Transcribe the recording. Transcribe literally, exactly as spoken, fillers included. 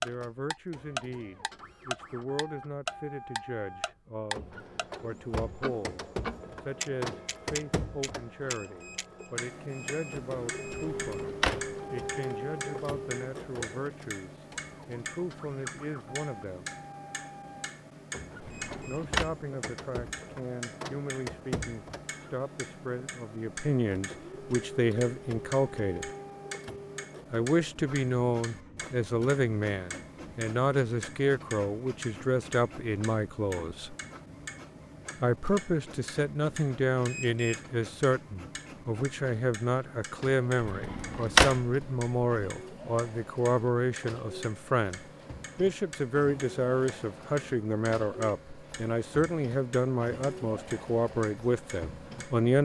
There are virtues indeed, which the world is not fitted to judge of or to uphold, such as faith, hope, and charity, but it can judge about truthfulness. It can judge about the natural virtues, and truthfulness is one of them. No stopping of the tracks can, humanly speaking, stop the spread of the opinions which they have inculcated. I wish to be known as a living man, and not as a scarecrow which is dressed up in my clothes. I purpose to set nothing down in it as certain, of which I have not a clear memory, or some written memorial, or the corroboration of some friend. Bishops are very desirous of hushing the matter up, and I certainly have done my utmost to cooperate with them. On the